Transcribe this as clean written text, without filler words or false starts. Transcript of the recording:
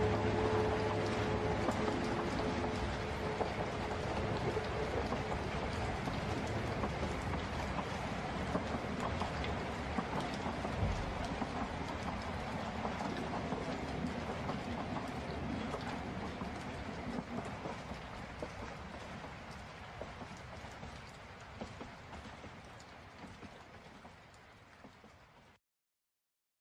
(no speech)